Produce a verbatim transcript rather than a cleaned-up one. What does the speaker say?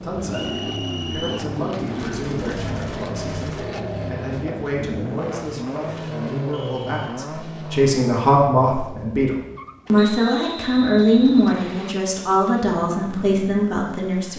Sunset, parrots and monkeys resume their chatterbox season and then give way to the noiseless flight of innumerable bats, chasing the hawk moth and beetle. Marcella had come early in the morning and dressed all the dolls and placed them about the nursery.